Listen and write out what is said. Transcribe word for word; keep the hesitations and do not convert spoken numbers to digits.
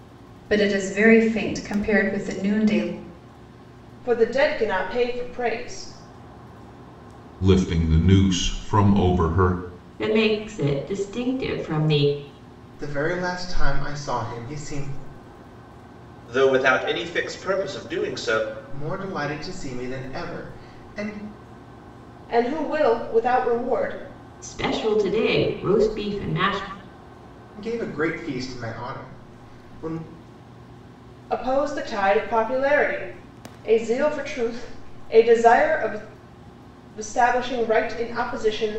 but it is very faint compared with the noonday. For the dead cannot pay for praise. Lifting the noose from over her, that makes it distinctive from me. The very last time I saw him, he seemed, though without any fixed purpose of doing so, more delighted to see me than ever, and and who will, without reward. Special today, roast beef and mashed. Gave a great feast in my honor. When opposed the tide of popularity, a zeal for truth, a desire of establishing right in opposition